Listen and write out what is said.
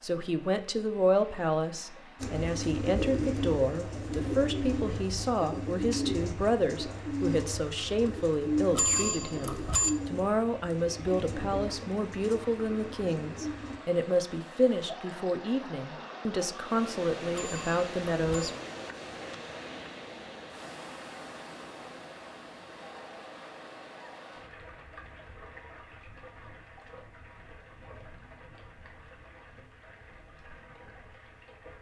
So he went to the royal palace, and as he entered the door, the first people he saw were his 2 brothers, who had so shamefully ill-treated him. "Tomorrow I must build a palace more beautiful than the king's, and it must be finished before evening," disconsolately about the meadows.